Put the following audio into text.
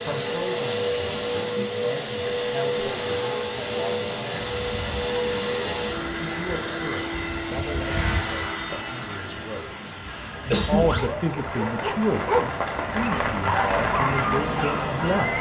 From frozen media, we've learned that healthy foods have longer half-lives. Fewer calories, double-edged sword for endless roads. And all of the physically mature ones seem to be involved in the weight gain of life.